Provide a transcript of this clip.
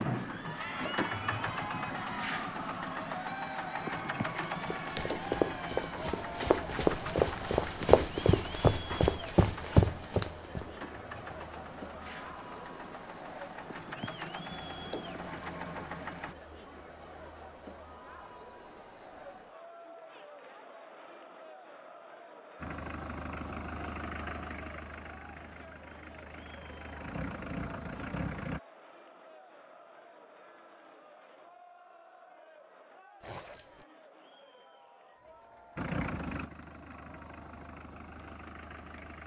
(no speech)